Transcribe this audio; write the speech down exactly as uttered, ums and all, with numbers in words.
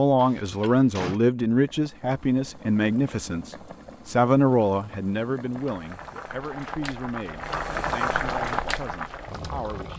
So long as Lorenzo lived in riches, happiness, and magnificence, Savonarola had never been willing, wherever entreaties were made, to sanction by his cousin a power which